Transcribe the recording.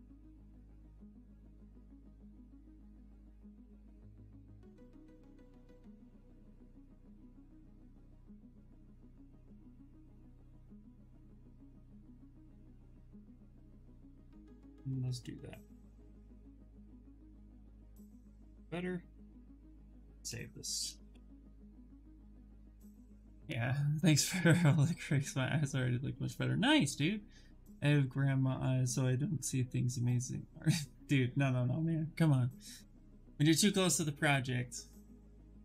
Let's do that. Better. Save this. Yeah, thanks for all the critics. My eyes already look much better. Nice, dude. I have grandma eyes, so I don't see things amazing. Dude, no, man. Come on. When you're too close to the project,